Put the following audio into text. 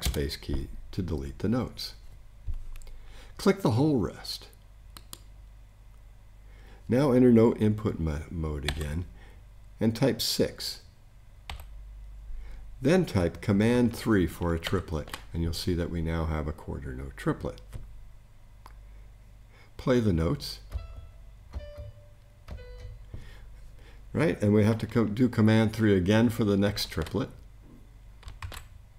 backspace key to delete the notes. Click the whole wrist. Now enter note input mode again and type 6. Then type Command 3 for a triplet, and you'll see that we now have a quarter note triplet. Play the notes. Right, and we have to do Command 3 again for the next triplet.